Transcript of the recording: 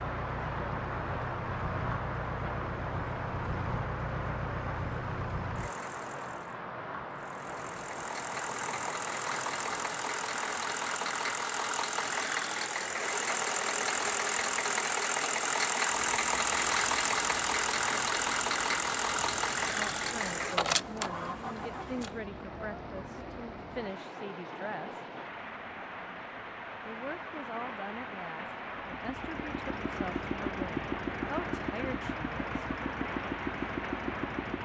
Things ready for breakfast to finish Sadie's dress. The work was all done at last, and Esther betook herself to her room. How tired she was!